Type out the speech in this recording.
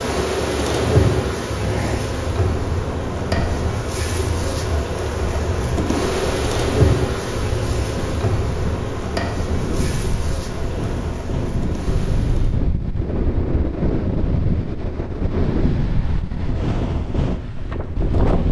(no speech)